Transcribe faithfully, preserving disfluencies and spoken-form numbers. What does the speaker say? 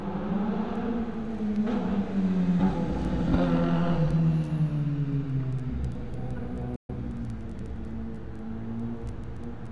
(no speech)